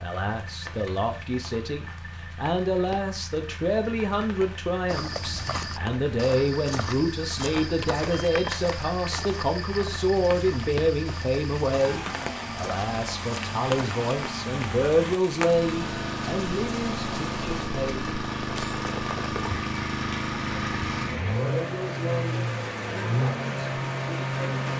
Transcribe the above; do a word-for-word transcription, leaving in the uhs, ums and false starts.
Alas, the lofty city, and alas, the trebly hundred triumphs, and the day when Brutus made the dagger's edge surpass the conqueror's sword in bearing fame away. Alas for Tully's voice, and Virgil's lane, and Lily's teacher's pay. Virgil's lane, and